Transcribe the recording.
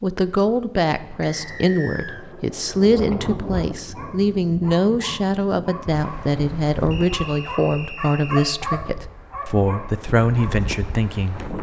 With the gold back pressed inward, it slid into place, leaving no shadow of a doubt that it had originally formed part of this trinket. For the throne, he ventured, thinking,